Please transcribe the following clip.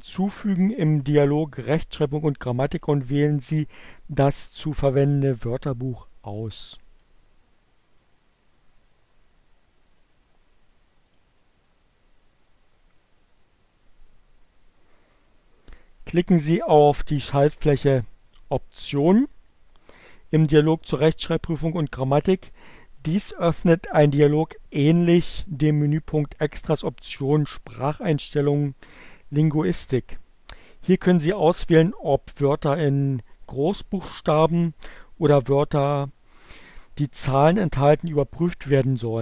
Zufügen im Dialog Rechtschreibung und Grammatik und wählen Sie das zu verwendende Wörterbuch aus. Klicken Sie auf die Schaltfläche Optionen im Dialog zur Rechtschreibprüfung und Grammatik. Dies öffnet ein Dialog ähnlich dem Menüpunkt Extras, Optionen, Spracheinstellungen, Linguistik. Hier können Sie auswählen, ob Wörter in Großbuchstaben oder Wörter, die Zahlen enthalten, überprüft werden sollen.